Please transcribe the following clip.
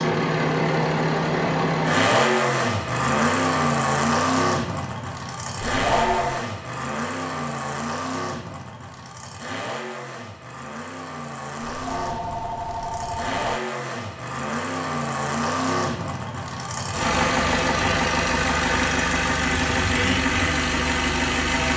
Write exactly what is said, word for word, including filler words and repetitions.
(no speech)